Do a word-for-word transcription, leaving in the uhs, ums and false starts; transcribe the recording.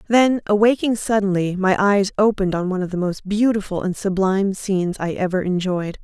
Then, awaking suddenly, my eyes opened on one of the most beautiful and sublime scenes I ever enjoyed.